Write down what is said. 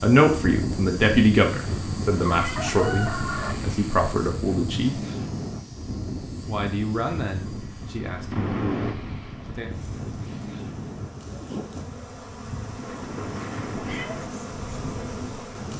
"A note for you from the Deputy Governor," said the master shortly, as he proffered a folded sheet. "Why do you run, then?" she asked him.